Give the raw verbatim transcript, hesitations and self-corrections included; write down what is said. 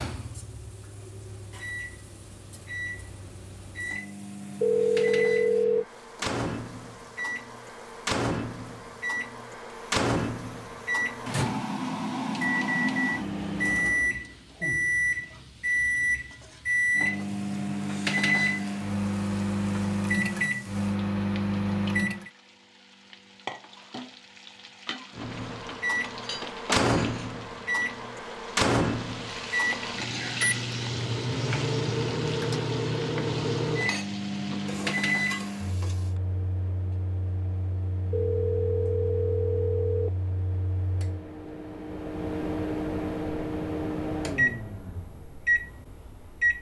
(no speech)